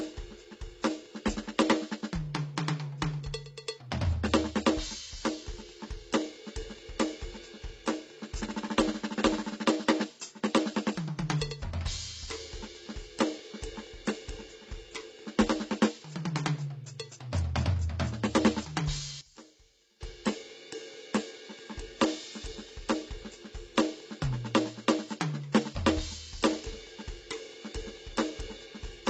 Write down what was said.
(no speech)